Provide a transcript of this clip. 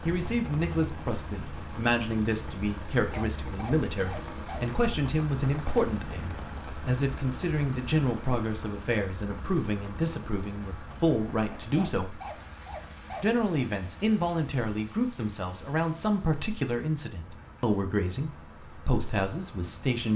He received Nicholas brusquely, imagining this to be characteristically military, and questioned him with an important air, as if considering the general progress of affairs and approving and disapproving with full right to do so. General events involuntarily grouped themselves around some particular incident. Cattle were grazing, post houses with station